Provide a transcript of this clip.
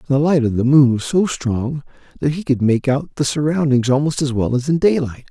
The light of the moon was so strong that he could make out the surroundings almost as well as in daylight.